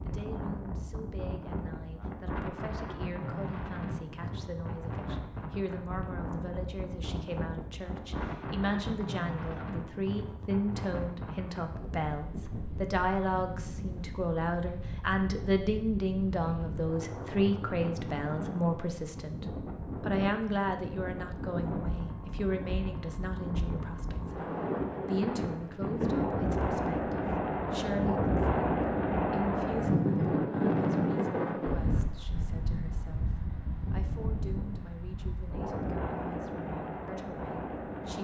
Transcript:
The day loomed so big and nigh that a prophetic ear could in fancy catch the noise of it, hear the murmur of the villagers as she came out of church, imagine the jangle of the 3 thin-toned Hintock bells. The dialogues seemed to grow louder, and the ding-ding-dong of those 3 crazed bells more persistent. But I am glad that you are not going away, if your remaining does not injure your prospects at all. The intern closed up its perspective. Surely in refusing my poor Anna's reasonable request, she said to herself, I foredoomed my rejuvenated girl misery by her ring. She